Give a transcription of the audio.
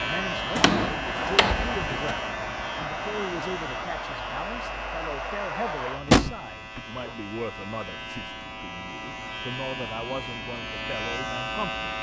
managed luckily to get 2 feet in the ground. When the player was able to catch his balance, the fellow fell heavily on his side. It might be worth another 50 to you to know that I wasn't going to tell Old Man Pumpkin.